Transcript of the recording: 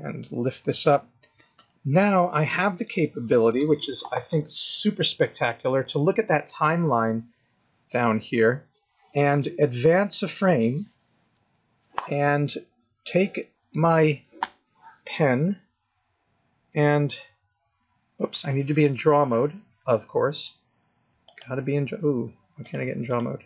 and lift this up. Now I have the capability, which is, I think, super spectacular, to look at that timeline down here and advance a frame and take my pen and, oops, I need to be in draw mode, of course. Gotta be in, ooh, why can't I get in draw mode?